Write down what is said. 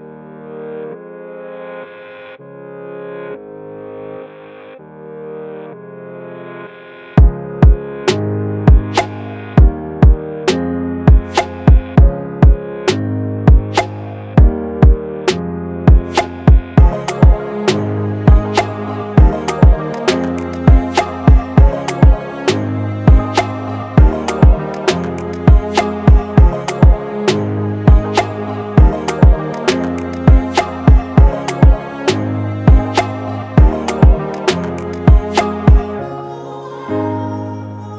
(no speech)